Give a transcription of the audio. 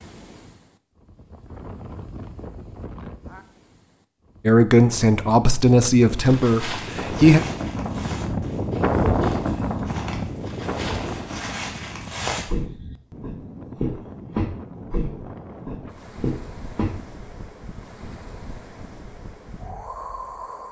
Arrogance and obstinacy of temper. He